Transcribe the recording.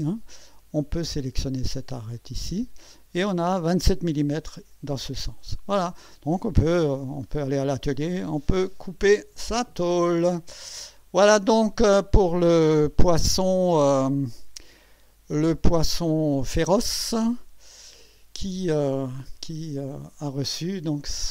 On peut sélectionner cette arête ici et on a 27 mm dans ce sens. Voilà, donc on peut aller à l'atelier, on peut couper sa tôle. Voilà donc pour le poisson féroce qui a reçu donc